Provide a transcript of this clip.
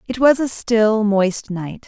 It was a still, moist night.